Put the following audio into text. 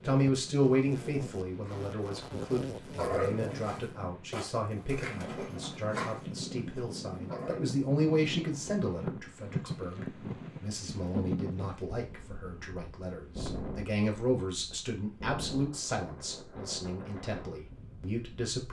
Tommy was still waiting faithfully when the letter was concluded. As Raina dropped it out, she saw him pick it up and start up the steep hillside. That was the only way she could send a letter to Fredericksburg. Mrs. Maloney did not like for her to write letters. The gang of rovers stood in absolute silence, listening intently. Mute disapproval.